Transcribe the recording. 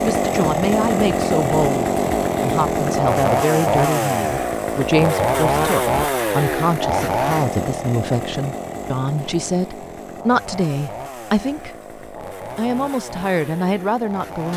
Mr. John, may I make so bold?" And Hopkins held out a very dirty hand, which James first took, unconscious of the cause of this new affection. "John," she said, "not today. I am almost tired, and I had rather not go